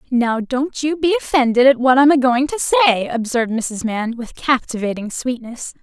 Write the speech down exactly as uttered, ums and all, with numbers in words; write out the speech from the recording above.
"Now don't you be offended at what I'm a-going to say," observed Missus Man with captivating sweetness.